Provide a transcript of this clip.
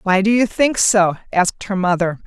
"Why do you think so?" asked her mother.